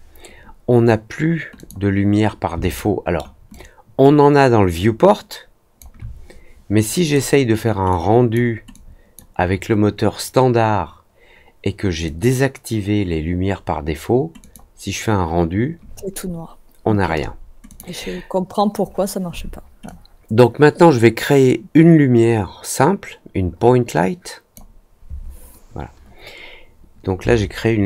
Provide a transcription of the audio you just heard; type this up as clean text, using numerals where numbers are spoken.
on n'a plus de lumière par défaut. Alors, on en a dans le viewport, mais si j'essaye de faire un rendu avec le moteur standard et que j'ai désactivé les lumières par défaut, si je fais un rendu, c'est tout noir. On n'a rien. Et je comprends pourquoi ça ne marche pas. Voilà. Donc maintenant, je vais créer une lumière simple, une point light. Voilà. Donc là, j'ai créé une